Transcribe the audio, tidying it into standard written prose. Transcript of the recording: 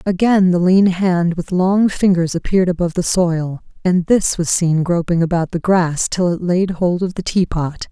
Again the lean hand with long fingers appeared above the soil, and this was seen groping about the grass till it laid hold of the teapot.